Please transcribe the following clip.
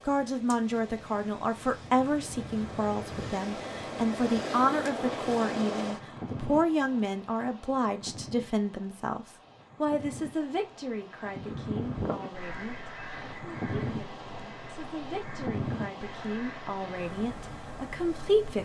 guards of Monjor the Cardinal are forever seeking quarrels with them, and for the honor of the corps even, the poor young men are obliged to defend themselves. Why, this is a victory, cried the king, all radiant. This is a victory, cried the king, all radiant. A complete victory.